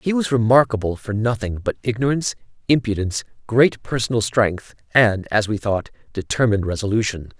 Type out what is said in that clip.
He was remarkable for nothing but ignorance, impudence, great personal strength, and, as we thought, determined resolution.